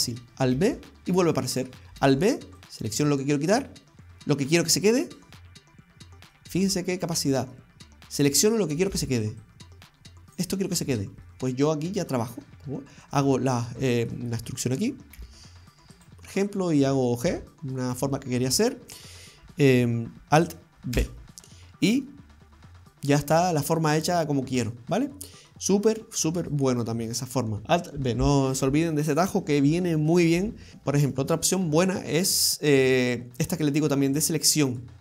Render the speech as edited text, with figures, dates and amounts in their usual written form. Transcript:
Así, al B y vuelve a aparecer. Al B, selecciono lo que quiero quitar, lo que quiero que se quede. Fíjense qué capacidad. Selecciono lo que quiero que se quede. Esto quiero que se quede. Pues yo aquí ya trabajo. Hago la instrucción aquí, por ejemplo, y hago G, una forma que quería hacer. Alt B. Y ya está la forma hecha como quiero, ¿vale? Súper bueno también esa forma. Alt B, no se olviden de ese atajo que viene muy bien. Por ejemplo, otra opción buena es esta que les digo también de selección.